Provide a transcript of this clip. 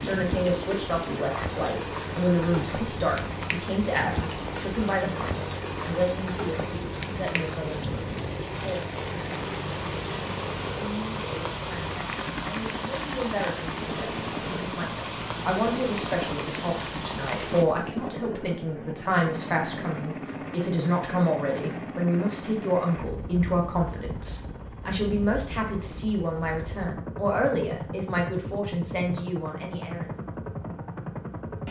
Sergeant King had switched off the electric light, and when the room was pitch dark, he came to Adam, took him by the hand, and led him to a seat set in the southern room. I wanted especially to talk to you tonight, for I cannot help thinking that the time is fast coming, if it has not come already, when we must take your uncle into our confidence. I shall be most happy to see you on my return, or earlier, if my good fortune sends you on any errand.